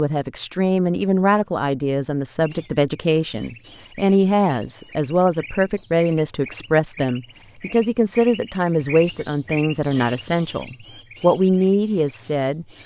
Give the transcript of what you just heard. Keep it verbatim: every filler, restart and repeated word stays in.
would have extreme and even radical ideas on the subject of education, and he has, as well as a perfect readiness to express them, because he considers that time is wasted on things that are not essential. What we need, he has said,